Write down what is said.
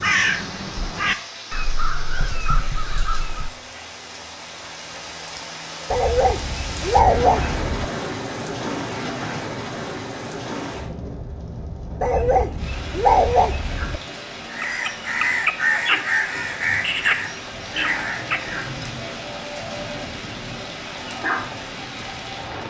(no speech)